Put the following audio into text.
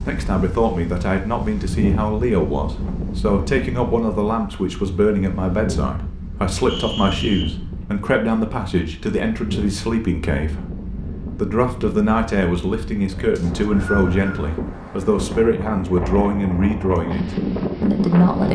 Nextna bethought me that I had not been to see how Leo was, so taking up one of the lamps which was burning at my bedside, I slipped off my shoes and crept down the passage to the entrance of his sleeping cave. The draught of the night air was lifting his curtain to and fro gently, as though spirit hands were drawing and redrawing it. But it did not let it